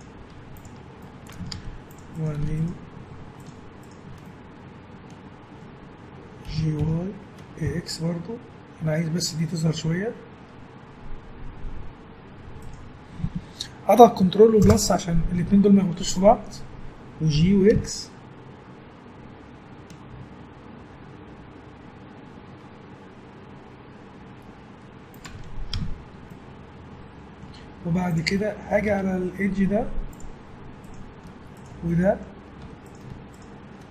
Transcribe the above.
1 in جي واي اكس برضو. انا عايز بس دي تظهر شويه. اضغط كنترول وبلس عشان الاتنين دول ما يخبطوش في بعض، وجي واكس. وبعد كده هاجي على الايدج ده وده